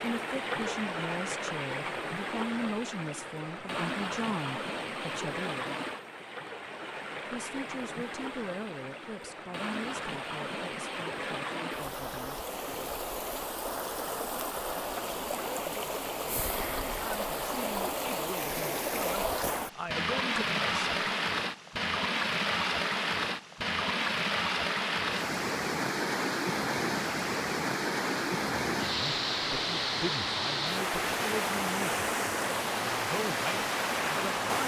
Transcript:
In a thick-cushioned Morris chair, recalling the motionless form of Uncle John, a chubby lad, whose features were temporarily eclipsed by the newspaper that was spread carefully over them. I am going to press. Didn't find my particular music. Oh, right.